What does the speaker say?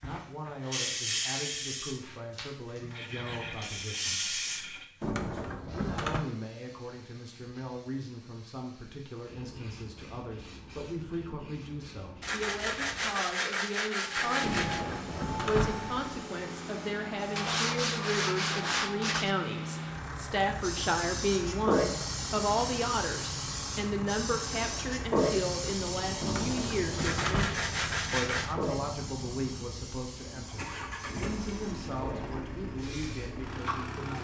Not one iota is added to the proof by interpolating a general proposition. We not only may, according to Mr. Mill, reason from some particular instances to others, but we frequently do so. The alleged cause of the owners' conflict was in consequence of their having cleared the rivers of 3 counties, Staffordshire being one, of all the otters, and the number captured and killed in the last few years was many. Or the tautological belief was supposed to enter. These in themselves were to be believed in because we could not